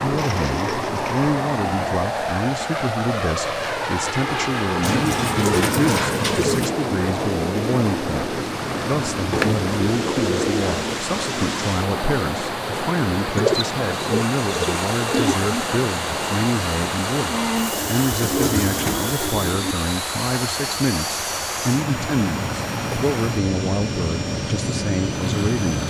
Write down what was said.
On the other hand, if only water be dropped on a superheated disk, its temperature will immediately be reduced to 6 degrees below the boiling point. Thus, the hot water really cools the water. Subsequent trial at Paris, a fireman placed his head in the middle of a large brazier filled with flaming hay and wood, and resisted the action of the fire during 5 or 6 minutes, and even 10 minutes. A plover being a wild bird, just the same as a raven is.